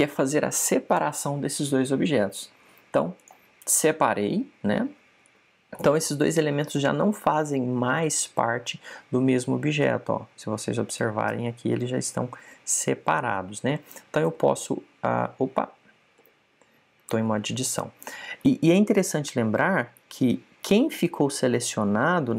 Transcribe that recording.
é fazer a separação desses dois objetos. Então, separei, né? Então, esses dois elementos já não fazem mais parte do mesmo objeto. Ó. Se vocês observarem aqui, eles já estão separados, né? Então, eu posso... estou em modo de edição. E é interessante lembrar que quem ficou selecionado